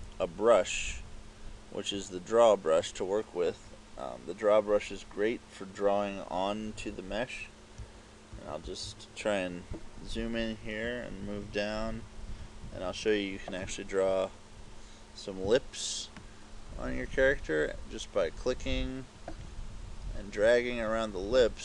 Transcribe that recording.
a brush, which is the draw brush, to work with. The draw brush is great for drawing onto the mesh. And I'll just try and zoom in here and move down, and I'll show you can actually draw some lips on your character just by clicking and dragging around the lips.